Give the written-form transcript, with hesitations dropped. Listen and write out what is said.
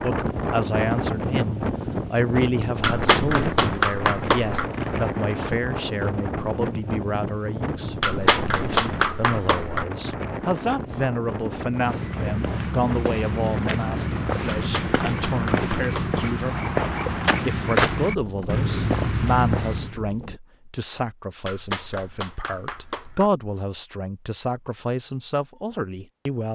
But as I answered him, I really have had so little thereof yet, that my fair share may probably be rather a useful education than otherwise. Has that venerable fanatic, then, gone the way of all monastic flesh, and turned persecutor? If for the good of others, man has strength to sacrifice himself in part, God will have strength to sacrifice himself utterly. Well,